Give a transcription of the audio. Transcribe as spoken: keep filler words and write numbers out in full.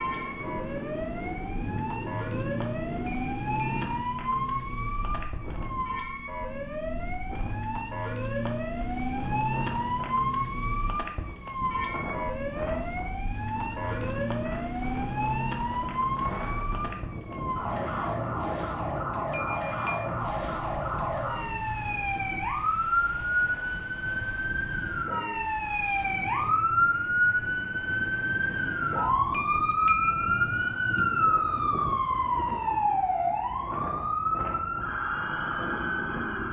(no speech)